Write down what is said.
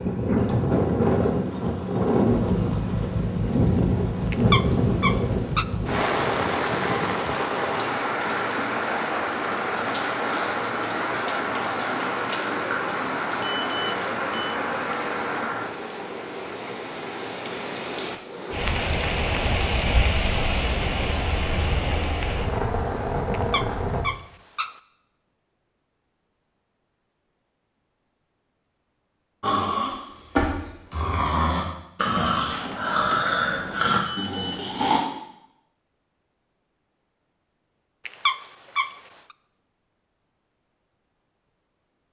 (no speech)